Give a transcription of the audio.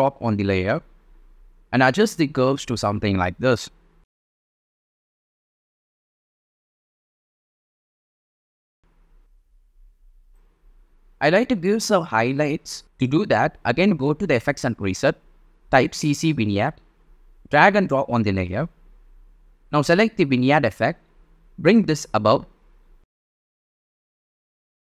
drop on the layer and adjust the curves to something like this. I like to give some highlights. To do that, again go to the effects and preset, type CC vignette, drag and drop on the layer. Now select the vignette effect, bring this above,